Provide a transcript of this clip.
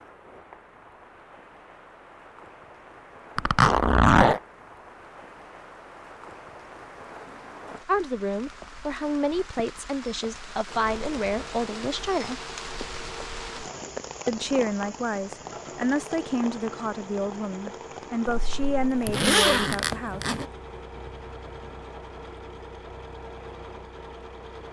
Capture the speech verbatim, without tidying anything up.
Around the room were hung many plates and dishes of fine and rare Old English china. Good cheer in likewise, and thus they came to the cot of the old woman, and both she and the maid were without the house.